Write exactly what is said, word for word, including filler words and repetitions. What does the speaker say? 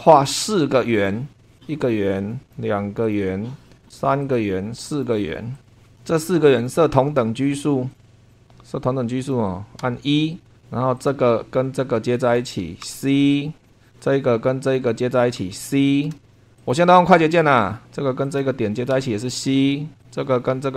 画四个圆，一个圆，两个圆，三个圆，四个圆。这四个圆设同等居数，设同等居数哦，按一，然后这个跟这个接在一起 ，C， 这个跟这个接在一起 ，C。我现在用快捷键啊，这个跟这个点接在一起也是 C， 这个跟这个。